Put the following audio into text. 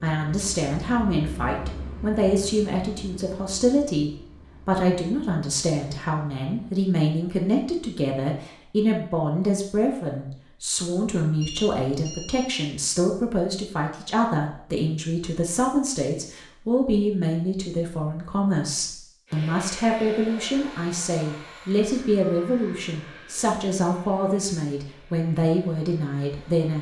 I understand how men fight when they assume attitudes of hostility, but I do not understand how men, remaining connected together in a bond as brethren, sworn to mutual aid and protection, still propose to fight each other. The injury to the southern states will be mainly to their foreign commerce. A must-have revolution, I say, let it be a revolution such as our fathers made when they were denied their